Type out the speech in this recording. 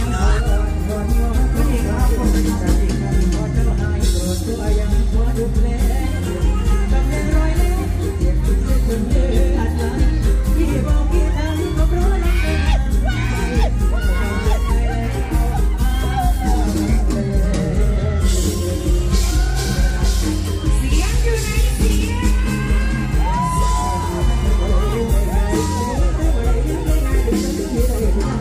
(no speech)